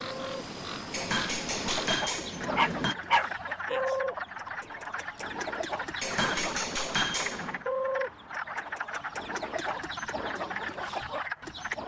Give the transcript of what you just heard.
(no speech)